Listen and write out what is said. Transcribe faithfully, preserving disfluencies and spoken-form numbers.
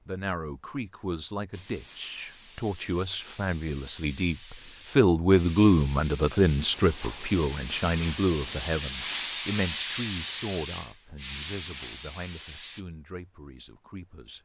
The narrow creek was like a ditch, tortuous, fabulously deep, filled with gloom under the thin strip of pure and shining blue of the heavens. Immense trees soared up, invisible behind the festooned draperies of creepers.